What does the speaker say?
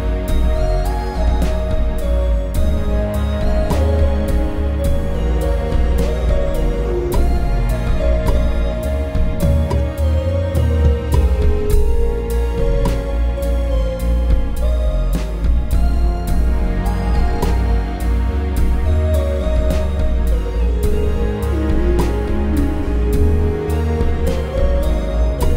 (no speech)